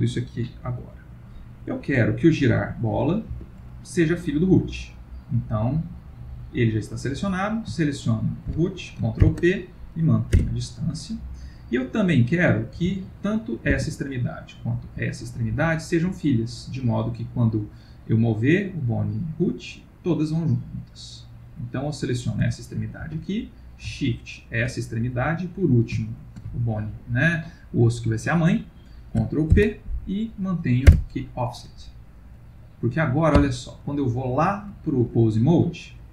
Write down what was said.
isso aqui agora. Eu quero que o girar bola seja filho do root. Então, ele já está selecionado, seleciono o root, Ctrl P e mantenho a distância. E eu também quero que tanto essa extremidade quanto essa extremidade sejam filhas, de modo que quando eu mover o bone root, todas vão juntas. Então eu seleciono essa extremidade aqui, Shift essa extremidade e por último o bone, né, o osso que vai ser a mãe, Ctrl P e mantenho aqui Offset. Porque agora, olha só, quando eu vou lá para o Pose Mode,